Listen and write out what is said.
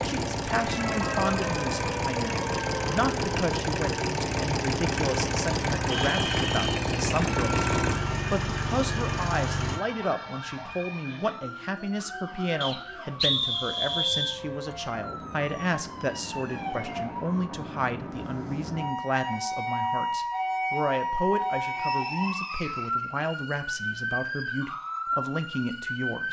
She was passionately fond of music, I knew, not because she went into any ridiculous sentimental rhapsody about it, as some girls do, but because her eyes lighted up when she told me what a happiness her piano had been to her ever since she was a child. I had asked that sordid question only to hide the unreasoning gladness of my heart. Were I a poet, I should cover reams of paper with wild rhapsodies about her beauty, of linking it to yours.